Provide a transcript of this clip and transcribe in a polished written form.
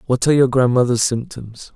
What are your grandmother's symptoms?